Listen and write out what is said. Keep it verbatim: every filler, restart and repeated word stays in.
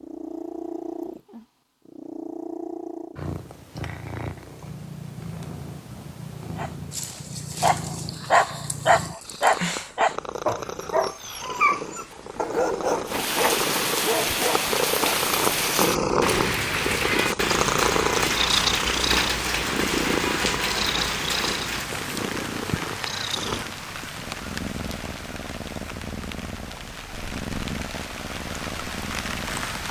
(no speech)